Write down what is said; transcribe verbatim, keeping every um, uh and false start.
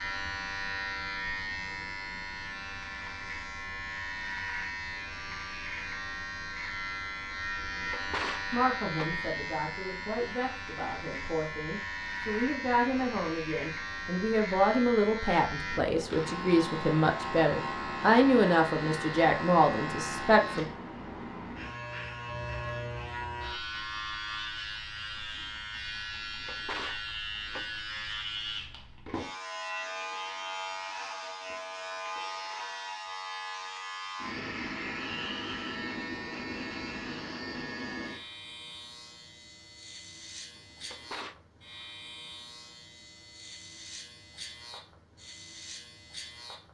Mark of him, said the doctor, was quite vexed about him, poor thing. So we have got him at home again, and we have bought him a little patent place, which agrees with him much better. I knew enough of Mister Jack Maldon to suspect from...